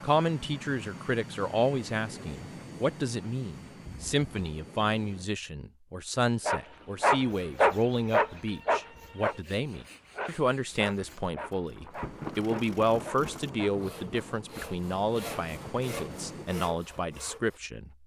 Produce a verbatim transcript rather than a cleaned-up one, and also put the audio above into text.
Common teachers or critics are always asking, what does it mean? Symphony of fine musician, or sunset, or sea waves rolling up the beach. What do they mean? To understand this point fully, it will be well first to deal with the difference between knowledge by acquaintance and knowledge by description.